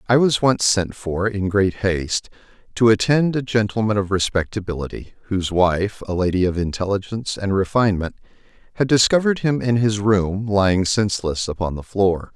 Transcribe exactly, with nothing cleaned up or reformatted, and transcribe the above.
I was once sent for, in great haste, to attend a gentleman of respectability, whose wife, a lady of intelligence and refinement, had discovered him in his room lying senseless upon the floor.